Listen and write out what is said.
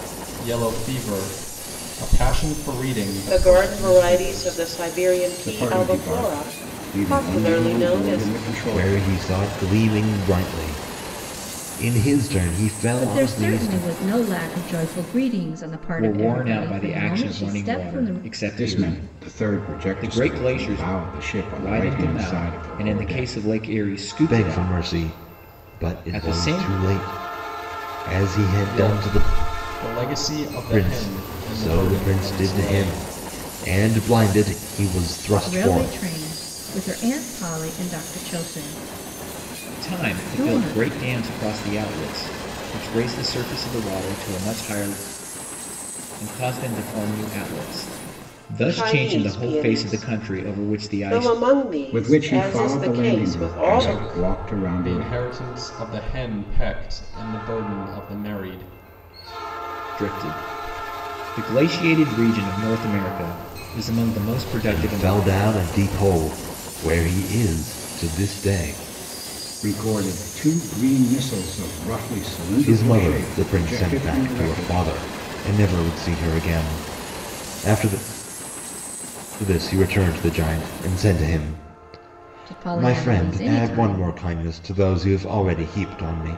Yellow fever. A passion for reading. The garden varieties of the Siberian pea albiflora, popularly known as where he saw it gleaming brightly. In his turn, he fell on his knees. There certainly was no lack of joyful greetings on the part of everyone. Worn out by the action of running water, except Disman, the third projected. The great glaciers bowed the ship on the right-hand side of the and in the case of Lake Erie, scooped it for mercy, but it was too late. As he had done to the legacy of the prince, so the prince did to him, and blinded, he was thrust forth. Railway train with her Aunt Polly and Dr. Chilton. Time to build great dams across the outlets, which raised the surface of the water to a much higher and caused them to form new outlets, thus changing the whole face of the country over which the ice, with which he followed the landing route as it walked around the inheritance of the hen pecked and the burden of the married. Drifted. The glaciated region of North America is among the most productive and fell down a deep hole, where he is to this day. Recorded 2 green missiles of roughly cylindrical shape. His mother, the prince, sent back to her father, and never would see her again. After this, he returned to the giant, and said to him, "My friend, add one more kindness to those you have already heaped on me.